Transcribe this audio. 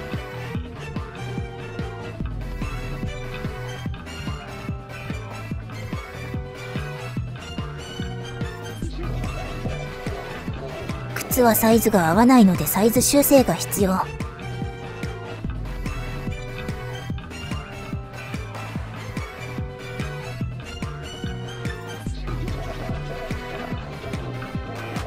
靴はサイズが合わないのでサイズ修正が必要。